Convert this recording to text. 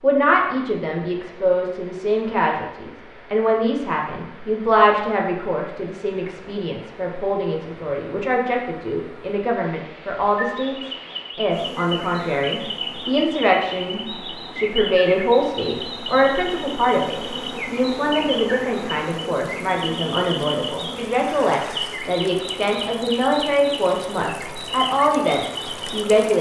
Would not each of them be exposed to the same casualties, and when these happen, be obliged to have recourse to the same expedients for upholding its authority which are objected to in a government for all the states? If, on the contrary, the insurrection should pervade a whole state, or a principal part of it, the employment of a different kind of force might become unavoidable. We should recollect that the extent of the military force must, at all events, be regulated